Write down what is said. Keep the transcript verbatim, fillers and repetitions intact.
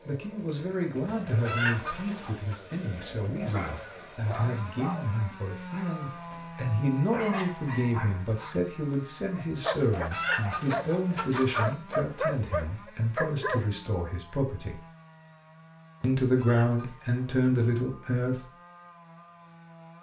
The King was very glad to have made peace with his enemy so easily, and to have gained him for a friend, and he not only forgave him, but said he would send his servants and his own physician to attend him, and promised to restore his property. Into the ground and turned a little earth.